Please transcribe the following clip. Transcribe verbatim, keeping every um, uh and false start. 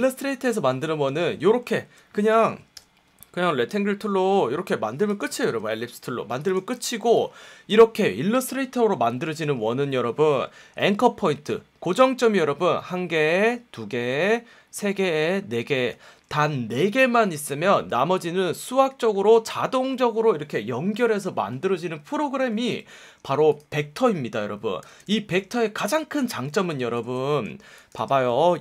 일러스트레이터에서 만드는 거는 요렇게 그냥 그냥 레탱글 툴로 이렇게 만들면 끝이에요 여러분. 엘립스 툴로 만들면 끝이고, 이렇게 일러스트레이터로 만들어지는 원은 여러분 앵커 포인트 고정점이 여러분 한 개, 두 개, 세 개, 네 개, 단 네 개만 있으면 나머지는 수학적으로 자동적으로 이렇게 연결해서 만들어지는 프로그램이 바로 벡터입니다 여러분. 이 벡터의 가장 큰 장점은 여러분 봐봐요.